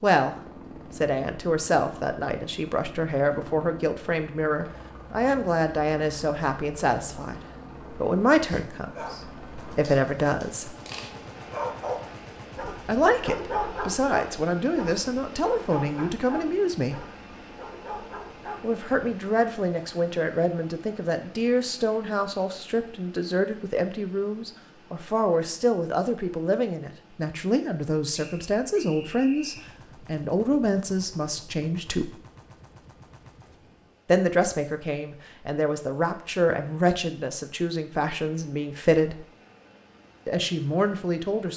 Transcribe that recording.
"Well," said Anne to herself that night as she brushed her hair before her gilt framed mirror, "I am glad Diana is so happy and satisfied. But when my turn comes, if it ever does " "I like it. Besides, when I'm doing this I'm not telephoning you to come and amuse me." "It would hurt me dreadfully next winter at Redmond to think of that dear stone house all stripped and deserted with empty rooms, or far worse still, with other people living in it." "Naturally, under those circumstances, old friends and old romances must change too." Then the dressmaker came, and there was the rapture and wretchedness of choosing fashions and being fitted. As she mournfully told herself,